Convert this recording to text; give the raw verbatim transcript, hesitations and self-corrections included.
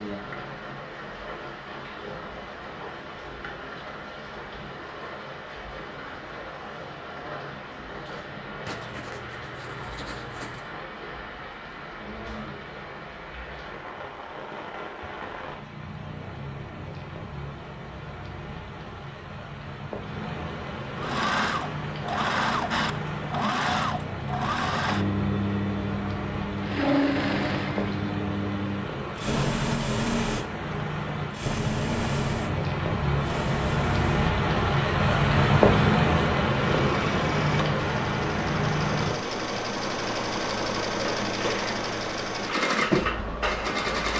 (no speech)